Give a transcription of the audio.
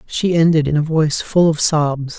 she ended in a voice full of sobs.